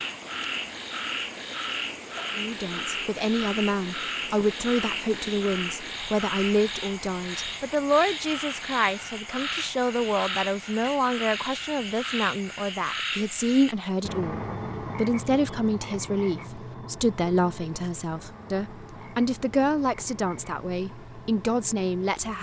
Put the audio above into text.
If you dance with any other man, I would throw that hope to the winds, whether I lived or died. But the Lord Jesus Christ had come to show the world that it was no longer a question of this mountain or that. He had seen and heard it all, but instead of coming to his relief, stood there laughing to herself. And if the girl likes to dance that way, in God's name, let her